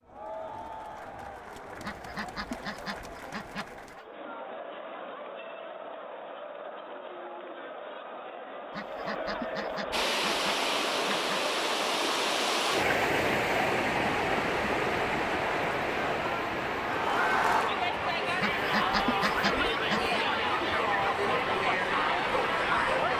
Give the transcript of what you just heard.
(no speech)